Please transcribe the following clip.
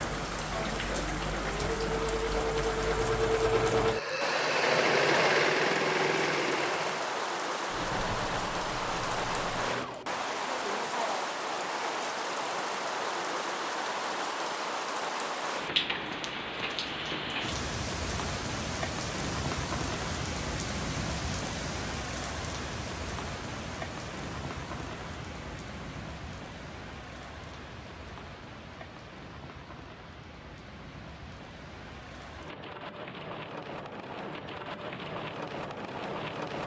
(no speech)